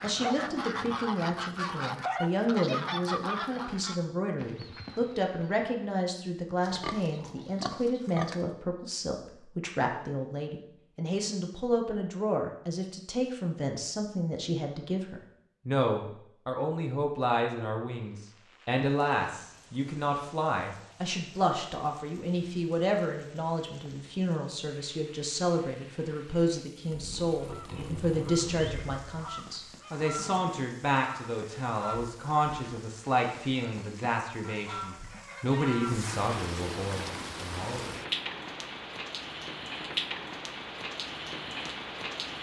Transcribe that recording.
As she lifted the creaking latch of the door, a young woman who was at work on a piece of embroidery looked up and recognized through the glass panes the antiquated mantle of purple silk which wrapped the old lady, and hastened to pull open a drawer as if to take from thence something that she had to give her. No, our only hope lies in our wings, and alas, you cannot fly. I should blush to offer you any fee whatever in acknowledgement of the funeral service you have just celebrated for the repose of the king's soul and for the discharge of my conscience. As I sauntered back to the hotel, I was conscious of a slight feeling of exacerbation. Nobody even saw the little boy.